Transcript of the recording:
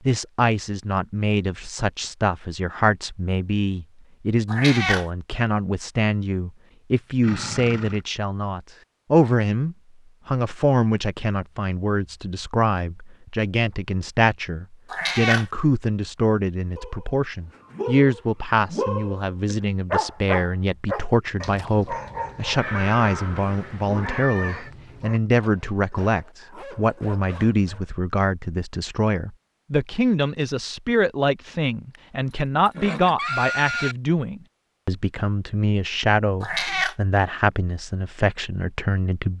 This ice is not made of such stuff as your hearts may be. It is mutable and cannot withstand you, if you say that it shall not. Over him hung a form which I cannot find words to describe, gigantic in stature, yet uncouth and distorted in its proportion. Years will pass, and you will have visiting of despair, and yet be tortured by hope. I shut my eyes involuntarily, and endeavored to recollect what were my duties with regard to this destroyer. The kingdom is a spirit-like thing, and cannot be got by active doing. It has become to me a shadow, and that happiness and affection are turned into